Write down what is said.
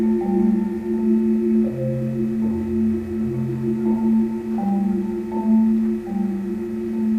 (no speech)